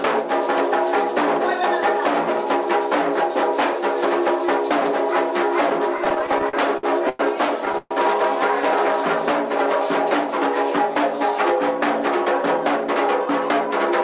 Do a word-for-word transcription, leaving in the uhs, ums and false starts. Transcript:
(no speech)